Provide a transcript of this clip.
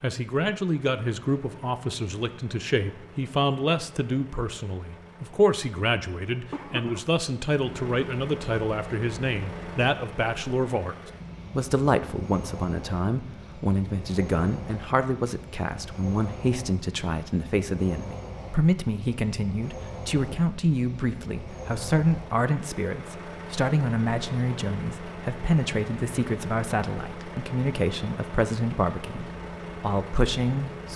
As he gradually got his group of officers licked into shape, he found less to do personally. Of course he graduated, and was thus entitled to write another title after his name, that of Bachelor of Arts. It was delightful once upon a time. One invented a gun, and hardly was it cast when one hastened to try it in the face of the enemy. Permit me, he continued, to recount to you briefly how certain ardent spirits, starting on imaginary journeys, have penetrated the secrets of our satellite and communication of President Barbicane, while pushing,